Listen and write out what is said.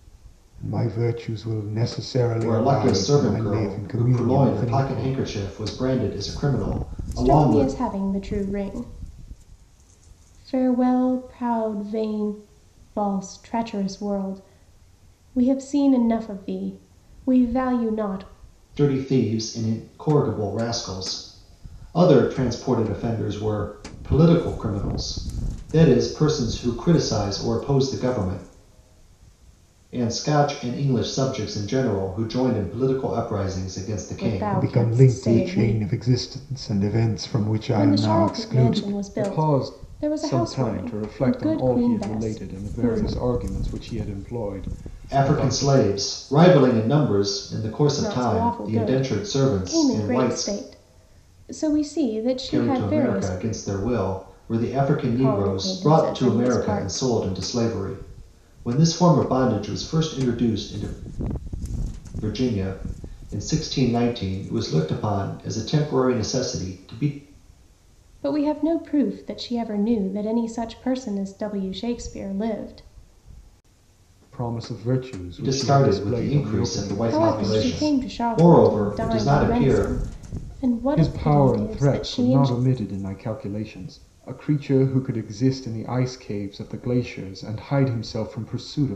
My virtues will necessarily where a luckless servant girl who purloined a pocket handkerchief was branded as a criminal, along with... as having the true ring. Farewell, proud, vain, false, treacherous world. We have seen enough of thee. We value not dirty thieves and incorrigible rascals. Other transported offenders were political criminals, that is, persons who criticize or oppose the government, and Scotch and English subjects in general who joined in political uprisings against the king. Become linked to a chain of existence and events from which I am now excluded. There was some time to reflect on all he had related and the various arguments which he had employed. African slaves, rivaling in numbers in the course of time, the indentured servants in whites so we see that she carried to America against their will, were the African Negroes brought to America and sold into slavery. When this form of bondage was first introduced into Virginia in 1619, it was looked upon as a temporary necessity to be. But we have no proof that she ever knew that any such person as W. Shakespeare lived. Promise of virtues discarded with the increase of the white population. Moreover, it does not appear. And what his power and threats were not omitted in my calculations. A creature who could exist in the ice caves of the glaciers and hide himself from pursuit